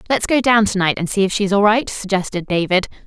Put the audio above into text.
"Let's go down tonight and see if she's all right," suggested David.